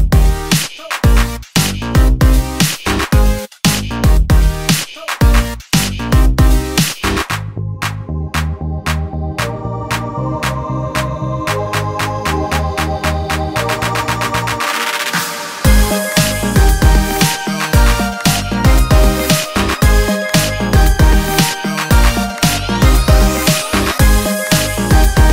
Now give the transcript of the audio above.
(no speech)